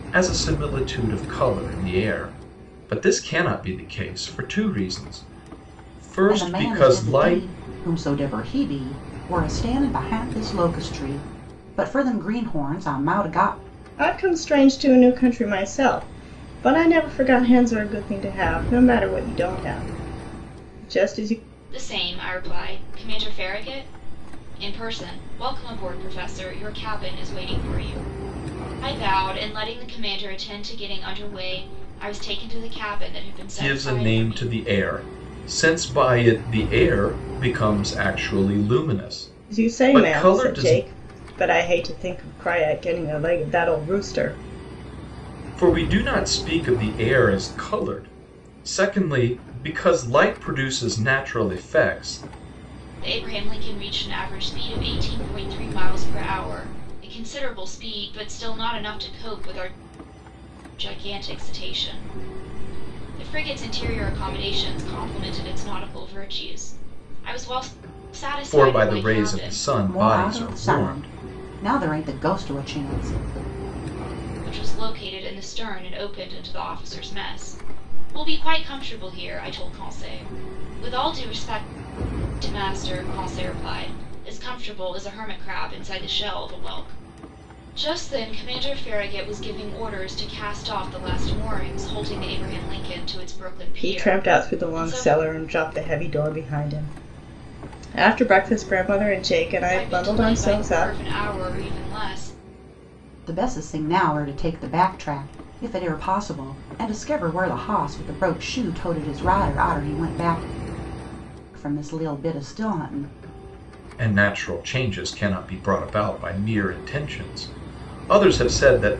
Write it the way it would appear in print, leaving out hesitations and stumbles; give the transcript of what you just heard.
as a similitude of color in the air. But this cannot be the case for two reasons. First, because light, whomsoever he be, were a standing behind this locust tree, but for them greenhorns I might have got. I've come strange to a new country myself, but I never forgot hens are a good thing to have, no matter what you don't have. Just as you... The same, I replied. Commander Farragut? In person. Welcome aboard, Professor. Your cabin is waiting for you. I bowed, and letting the commander attend to getting underway, I was taken to the cabin that had been set aside. Gives a name to the air, since by it the air becomes actually luminous. As you say, ma'am, said Jake, but I hate to think of Crayak getting a leg of that old rooster. For we do not speak of the air as colored. Secondly, because light produces natural effects. The Abraham Lincoln reached an average speed of 18.3 miles per hour, a considerable speed, but still not enough to cope with our gigantic cetacean. The frigate's interior accommodations complemented its nautical virtues. I was well satisfied. For by the rays of the sun, bodies are warmed. Now there ain't the ghost of a chance. Which was located in the stern and opened into the officers' mess. We'll be quite comfortable here, I told Conseil. With all due respect to Master, Conseil replied, as comfortable as a hermit crab inside the shell of a whelk. Just then, Commander Farragut was giving orders to cast off the last moorings holding the Abraham Lincoln to its Brooklyn pier. He tramped out through the long cellar and dropped the heavy door behind him. After breakfast, Grandmother and Jake and I bundled ourselves up. An hour or even less. The bestest thing now are to take the back track, if it ere possible, and discover where the hoss with the broke shoe toted his rider arter he went back from this little bit of still hunting. And natural changes cannot be brought about by mere intentions. Others have said that